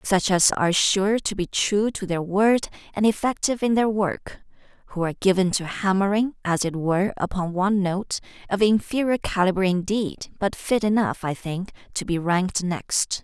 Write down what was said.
such as are sure to be true to their word and effective in their work, who are given to hammering, as it were, upon one note, of inferior caliber indeed, but fit enough, I think, to be ranked next.